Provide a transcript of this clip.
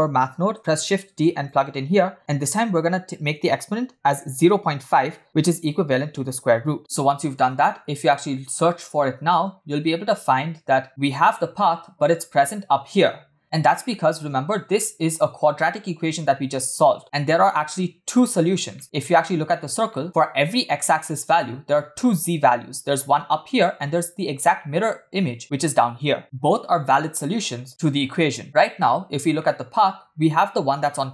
our math node, press Shift D and plug it in here. And this time we're going to make the exponent as 0.5, which is equivalent to the square root. So once you've done that, if you actually search for it now, you'll be able to find that we have the path, but it's present up here. And that's because, remember, this is a quadratic equation that we just solved. And there are actually two solutions. If you actually look at the circle, for every x-axis value, there are two z values. There's one up here and there's the exact mirror image, which is down here. Both are valid solutions to the equation. Right now, if we look at the path, we have the one that's on